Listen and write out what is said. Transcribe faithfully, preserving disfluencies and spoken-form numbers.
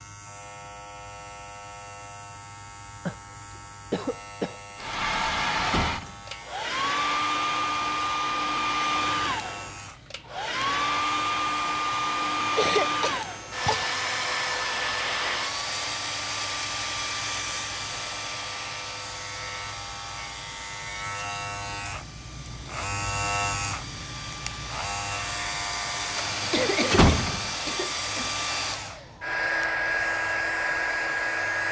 (no speech)